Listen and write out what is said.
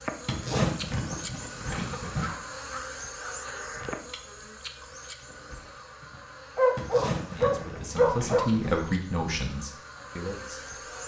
Hence with the simplicity of Greek notions. Felix.